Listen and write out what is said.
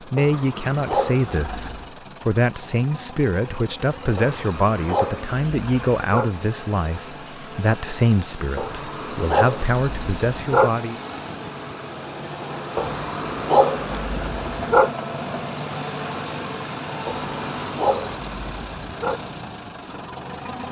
Nay, ye cannot say this. For that same Spirit which doth possess your bodies at the time that ye go out of this life, that same Spirit will have power to possess your body.